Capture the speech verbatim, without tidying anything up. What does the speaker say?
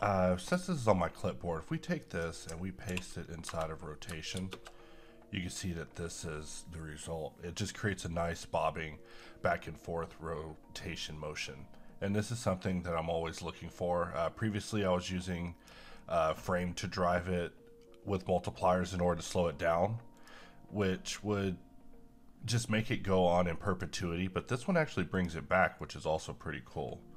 uh, since this is on my clipboard, if we take this and we paste it inside of rotation, you can see that this is the result. It just creates a nice bobbing back and forth rotation motion. And this is something that I'm always looking for. Uh, previously, I was using uh, frame to drive it with multipliers in order to slow it down, which would just make it go on in perpetuity. But this one actually brings it back, which is also pretty cool.